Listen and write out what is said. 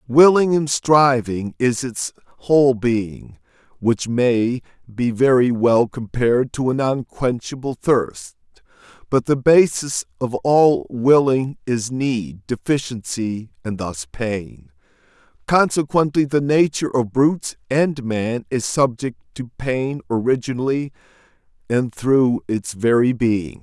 Willing and striving is its whole being, which may be very well compared to an unquenchable thirst. But the basis of all willing is need, deficiency, and thus pain. Consequently, the nature of brutes and man is subject to pain originally and through its very being.